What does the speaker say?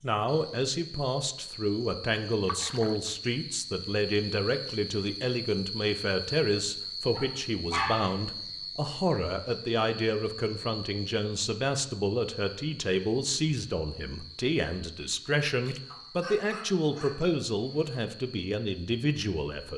Now, as he passed through a tangle of small streets that led indirectly to the elegant Mayfair terrace for which he was bound, a horror at the idea of confronting Joan Sebastable at her tea-table seized on him. Tea and discretion, but the actual proposal would have to be an individual effort.